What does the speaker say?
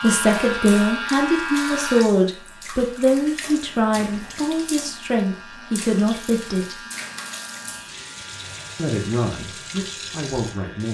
The second girl handed him the sword, but though he tried with all his strength, he could not lift it. Let it run, which I won't right now.